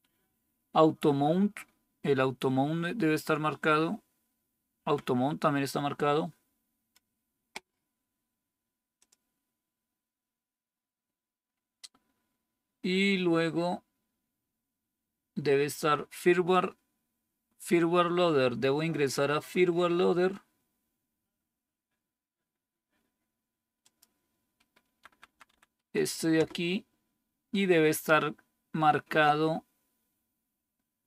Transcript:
Automount, el automount debe estar marcado. Automount también está marcado. Y luego debe estar firmware loader. Debo ingresar a firmware loader. Este de aquí. Y debe estar marcado